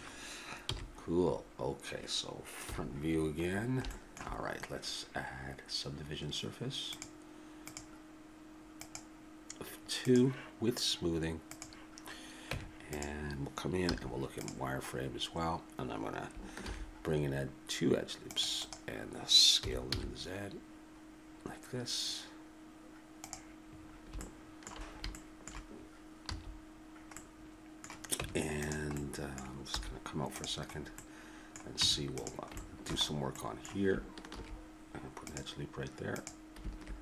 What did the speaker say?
Cool. Okay, so front view again. All right, let's add subdivision surface of 2 with smoothing. And we'll come in and we'll look at wireframe as well. And I'm going to bring in 2 edge loops and scale them in Z like this. And I'm just going to come out for a second and see. We'll do some work on here. I'm going to put an edge loop right there.